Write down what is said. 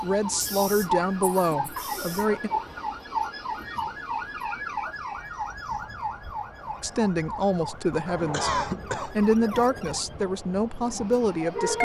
Red Slaughter down below. A very extending almost to the heavens. And in the darkness, there was no possibility of discovery.